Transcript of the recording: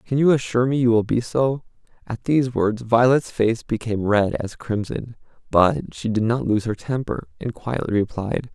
Can you assure me you will be so?" At these words, Violet's face became red as crimson, but she did not lose her temper and quietly replied,